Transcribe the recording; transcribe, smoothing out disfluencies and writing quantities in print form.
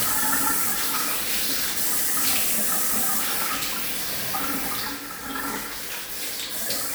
(no speech)